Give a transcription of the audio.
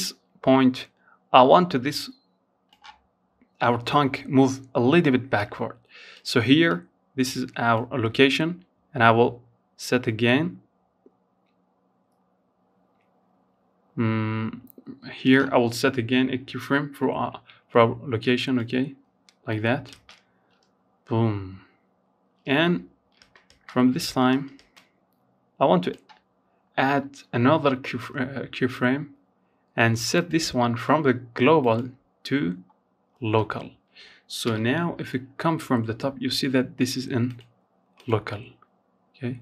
point, I want our tongue move a little bit backward. So here, this is our location, and I will set again. Here I will set again a keyframe for our location, okay, like that. Boom. And from this time, I want to add another keyframe and set this one from the global to local. So now if we come from the top, you see that this is in local. Okay.